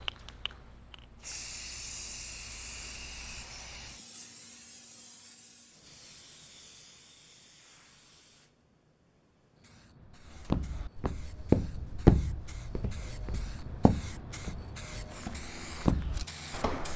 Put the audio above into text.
(no speech)